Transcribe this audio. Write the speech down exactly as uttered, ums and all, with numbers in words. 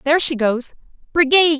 There she goes. Brigade!